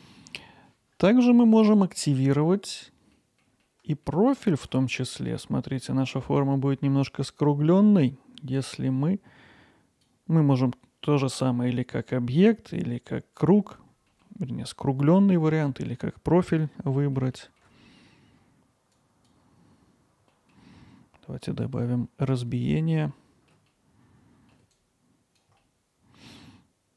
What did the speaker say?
Также мы можем активировать и профиль в том числе. Смотрите, наша форма будет немножко скругленной, если мы можем то же самое или как объект, или как круг, вернее, скругленный вариант, или как профиль выбрать. Давайте добавим разбиение.